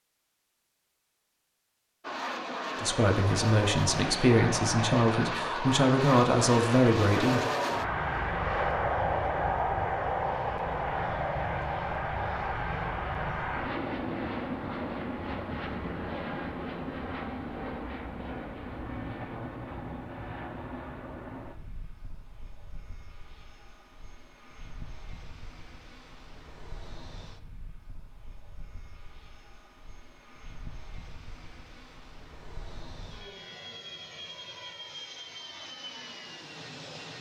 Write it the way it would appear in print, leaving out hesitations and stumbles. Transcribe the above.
describing his emotions and experiences in childhood, which I regard as of very great interest.